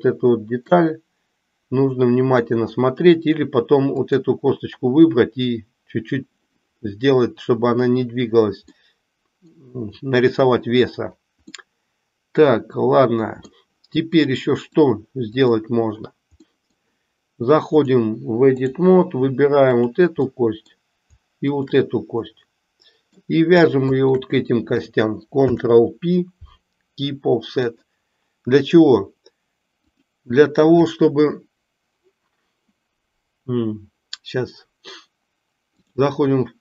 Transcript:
эту вот деталь нужно внимательно смотреть, или потом вот эту косточку выбрать и чуть-чуть сделать, чтобы она не двигалась, нарисовать веса. Так, ладно. Теперь еще что сделать можно? Заходим в Edit Mode, выбираем вот эту кость и вот эту кость. И вяжем ее вот к этим костям. Ctrl-P, Keep Offset. Для чего? Для того, чтобы... Сейчас. Заходим